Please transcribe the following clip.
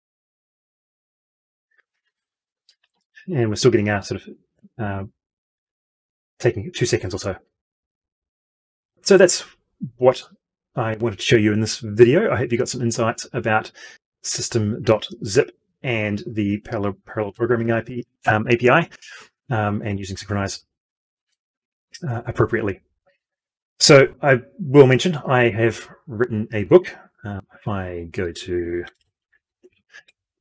And we're still getting our sort of taking 2 seconds or so. So that's what I wanted to show you in this video. I hope you got some insights about system.zip and the parallel programming API and using Synchronize appropriately. So I will mention I have written a book. If I go to